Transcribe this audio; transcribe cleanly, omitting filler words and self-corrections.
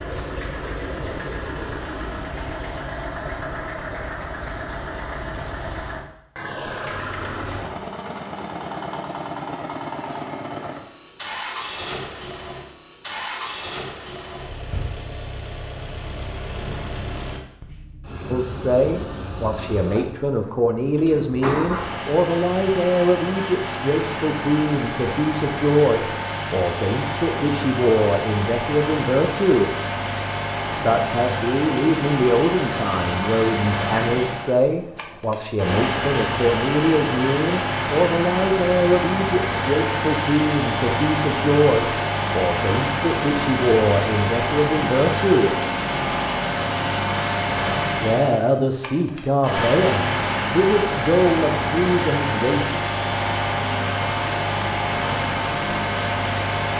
This day, was she a matron of Cornelia's meal, or the light air of Egypt's graceful queen, profuse of joy, or gainst it did she bore, indecorous in virtue? Such hath he, even in the olden time, wherein annals say, was she a matron of Cornelia's meal, or the light air of Egypt's graceful queen, profuse of joy, or gainst it did she bore, indecorous in virtue? There the steeped are playing, with its dole of freedom great.